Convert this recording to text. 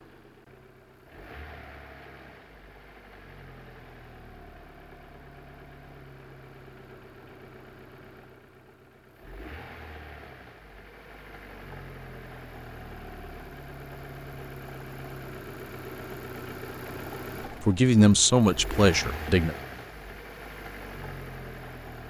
For giving them so much pleasure, dignity.